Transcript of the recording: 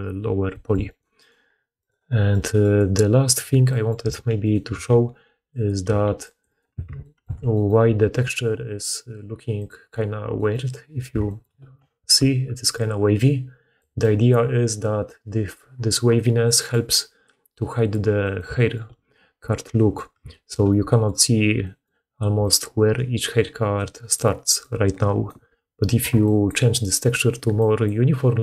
lower poly. And the last thing I wanted maybe to show is that why the texture is looking kind of weird. If you see, it is kind of wavy. The idea is that this waviness helps to hide the haircut look. So you cannot see almost where each haircut starts right now. But if you change this texture to more uniform